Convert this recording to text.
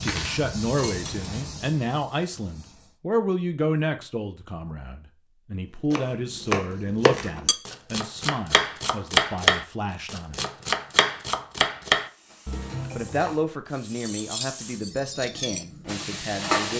You shut Norway to me, and now Iceland. Where will you go next, old comrade?" And he pulled out his sword and looked at it, and smiled as the fire flashed on it. "But if that loafer comes near me, I'll have to do the best I can," answered Tad.